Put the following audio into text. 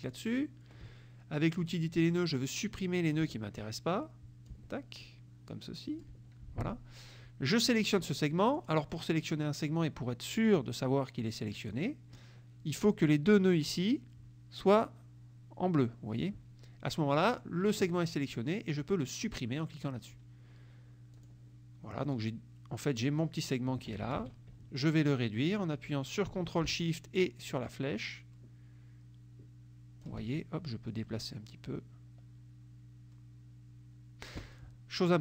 là-dessus. Avec l'outil éditer les nœuds, je veux supprimer les nœuds qui ne m'intéressent pas. Tac, comme ceci. Voilà. Je sélectionne ce segment. Alors pour sélectionner un segment et pour être sûr de savoir qu'il est sélectionné, il faut que les deux nœuds ici soient en bleu. Vous voyez? À ce moment-là, le segment est sélectionné et je peux le supprimer en cliquant là-dessus. Voilà, donc j'ai mon petit segment qui est là. Je vais le réduire en appuyant sur CTRL-SHIFT et sur la flèche. Vous voyez, hop, je peux déplacer un petit peu. Chose